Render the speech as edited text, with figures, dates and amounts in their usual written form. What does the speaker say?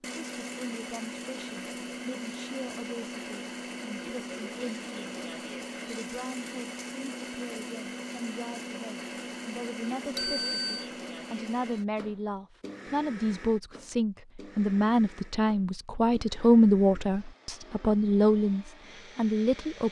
in the demonstration may be sheer obesity and twisting in the brown head seemed to appear again some yards ahead, and there was another twist of it, and another merry laugh. None of these boats could sink, and the man of the time was quite at home in the water, upon the lowlands, and the little